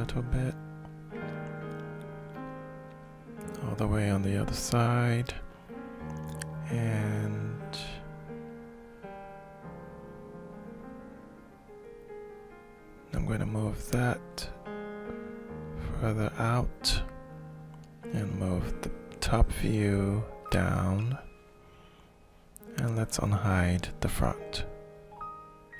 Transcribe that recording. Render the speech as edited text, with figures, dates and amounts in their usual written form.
a little bit. All the way on the other side. And I'm going to move that further out and move the top view down, and let's unhide the front.